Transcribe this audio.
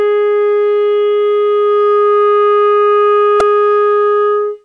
(no speech)